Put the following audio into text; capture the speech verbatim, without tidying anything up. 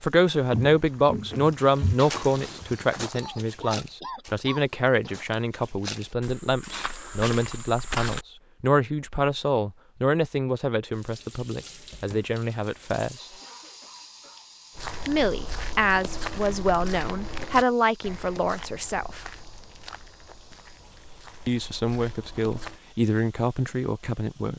Fragoso had no big box, nor drum, nor cornet to attract the attention of his clients, not even a carriage of shining copper with resplendent lamps and ornamented glass panels, nor a huge parasol, nor anything whatever to impress the public, as they generally have at fairs. Milly, as was well known, had a liking for Lawrence herself. Used for some work of skill, either in carpentry or cabinet work.